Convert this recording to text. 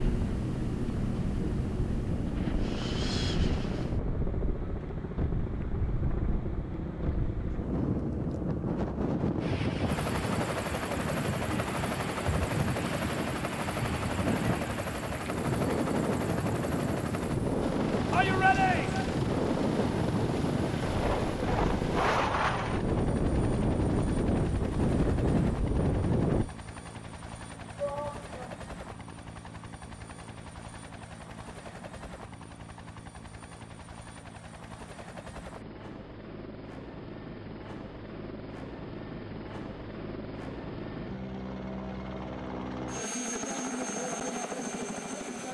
(no speech)